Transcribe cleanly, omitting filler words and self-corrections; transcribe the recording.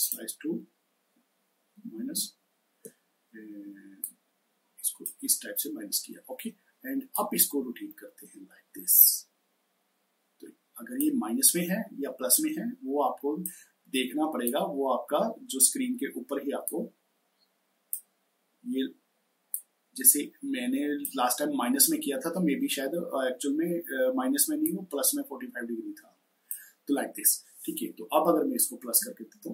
x2 minus इसको इस type से माइनस किया, ओके। एंड अब इसको रोटेट करते हैं लाइक दिस। तो अगर ये माइनस में है या प्लस में है वो आपको देखना पड़ेगा, वो आपका जो स्क्रीन के ऊपर ही आपको ये, जैसे मैंने लास्ट टाइम माइनस में किया था तो मे बी शायद एक्चुअल में माइनस में नहीं, वो प्लस में 45 डिग्री था, तो लाइक दिस, ठीक है। तो अब अगर मैं इसको प्लस करके देता हूँ